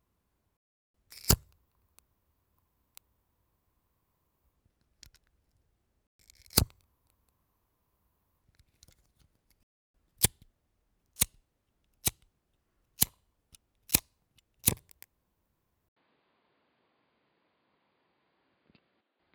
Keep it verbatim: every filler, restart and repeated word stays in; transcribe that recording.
(no speech)